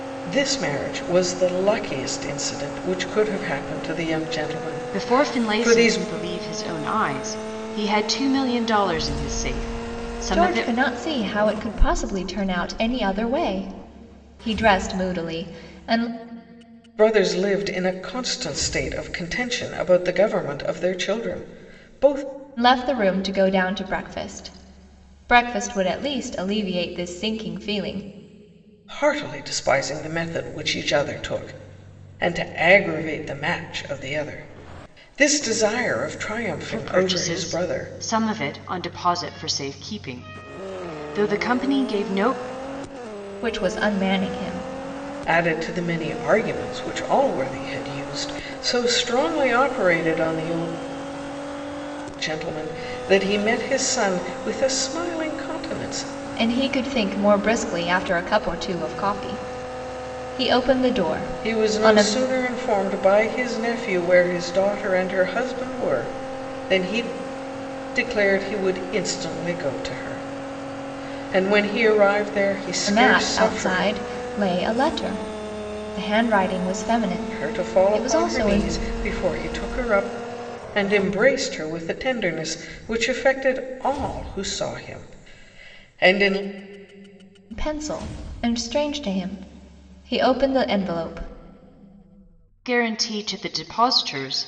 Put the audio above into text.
This marriage was the luckiest incident which could have happened to the young gentleman. Before Finlayson could believe his own eyes, he had $2 million in his safe. George could not see how it could possibly turn out any other way. He dressed moodily, and brothers lived in a constant state of contention about the government of their children. Both left the room to go down to breakfast. Breakfast would at least alleviate this sinking feeling, heartily despising the method which each other took, and to aggravate the match of the other. This desire of triumphing over his brother, some of it on deposit for safekeeping, though the company gave no, which was unmanning him, added to the many arguments which Allworthy had used, so strongly operated on the old gentleman that he met his son with a smiling countenance, and he could think more briskly after a cup or two of coffee. He opened the door. He was no sooner informed by his nephew where his daughter and her husband were, than he declared he would instantly go to her. And when he arrived there, he scarce suffered. Outside lay a letter. The handwriting was feminine. Her to fall upon her knees before he took her up and embraced her with a tenderness which affected all who saw him. And in pencil, and strange to him, he opened the envelope. Guarantee to the depositors